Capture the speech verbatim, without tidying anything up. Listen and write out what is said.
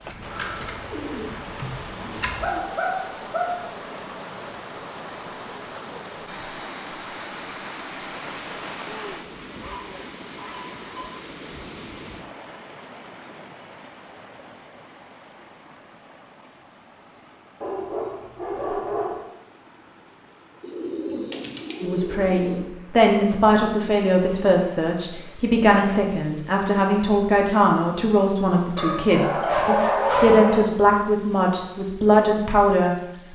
He was praying. Then, in spite of the failure of his first search, he began a second, after having told Gaetano to roast one of the two kids. He had entered black with mud, with blood and powder.